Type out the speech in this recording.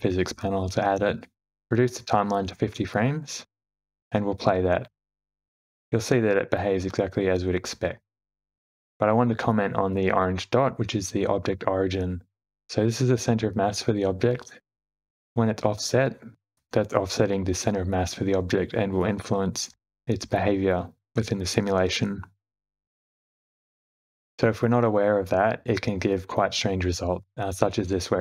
physics panel to add it. Reduce the timeline to 50 frames, and we'll play that. You'll see that it behaves exactly as we'd expect. But I want to comment on the orange dot, which is the object origin. So this is the center of mass for the object. When it's offset, that's offsetting the center of mass for the object and will influence its behavior within the simulation. So if we're not aware of that, it can give quite strange results, such as this, where